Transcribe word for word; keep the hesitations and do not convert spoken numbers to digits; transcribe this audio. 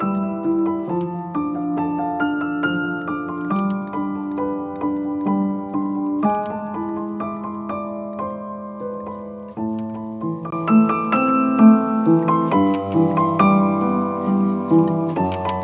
(no speech)